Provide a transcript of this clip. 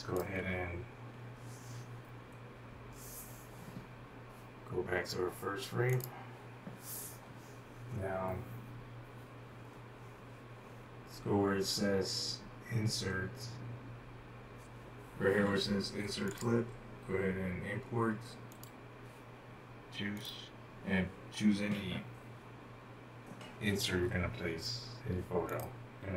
Let's go ahead and go back to our first frame. Now, let's go where it says insert. Right here where it says insert clip, go ahead and import, choose any insert you're going to place in your photo.